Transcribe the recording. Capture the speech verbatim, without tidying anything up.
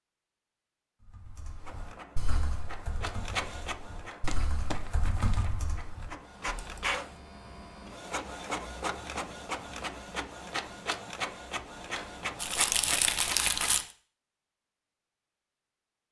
(no speech)